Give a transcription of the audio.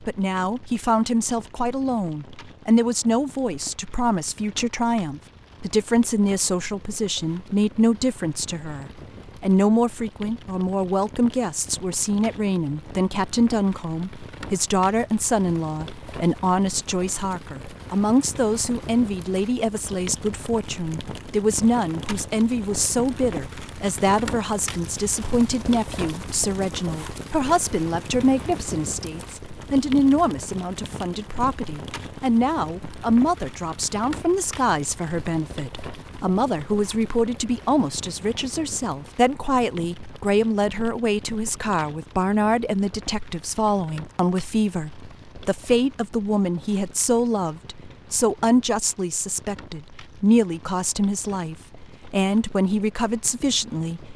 But now he found himself quite alone, and there was no voice to promise future triumph. The difference in their social position made no difference to her, and no more frequent or more welcome guests were seen at Raynham than Captain Duncombe, his daughter and son-in-law, and honest Joyce Harker. Amongst those who envied Lady Eversleigh's good fortune, there was none whose envy was so bitter as that of her husband's disappointed nephew, Sir Reginald. Her husband left her magnificent estates and an enormous amount of funded property, and now a mother drops down from the skies for her benefit. A mother who was reported to be almost as rich as herself. Then quietly, Graham led her away to his car with Barnard and the detectives following, on with fever. The fate of the woman he had so loved, so unjustly suspected, nearly cost him his life, and when he recovered sufficiently,